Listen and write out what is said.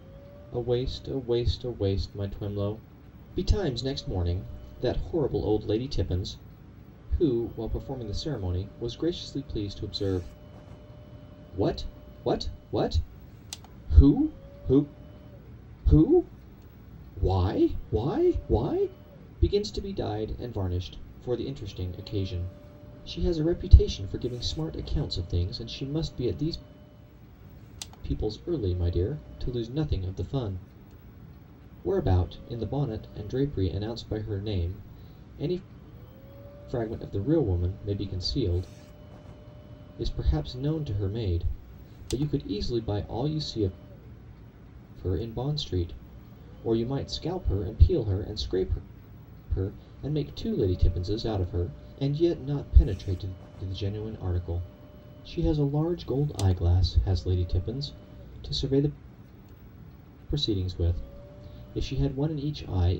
A waste, a waste, a waste, my Twemlow. Betimes next morning, that horrible old Lady Tippins, who, while performing the ceremony, was graciously pleased to observe, "What? What? What? Who? Who? Who? Why? Why? Why?" begins to be dyed and varnished for the interesting occasion. She has a reputation for giving smart accounts of things, and she must be at these people's early, my dear, to lose nothing of the fun. Whereabout, in the bonnet and drapery announced by her name, any fragment of the real woman may be concealed, is perhaps known to her maid, but you could easily buy all you see of her in Bond Street, or you might scalp her and peel her and scrape her and make 2 Lady Tippinses out of her, and yet not penetrate to the genuine article. She has a large gold eyeglass, has Lady Tippins, to survey the proceedings with. If she had one in each eye,